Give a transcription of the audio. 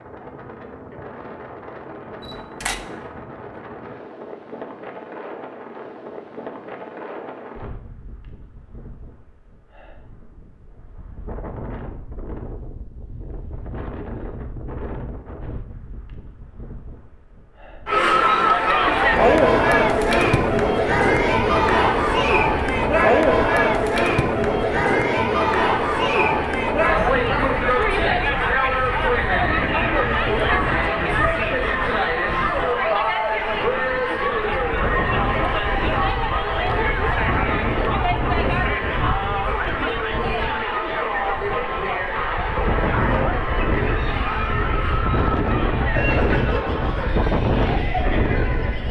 (no speech)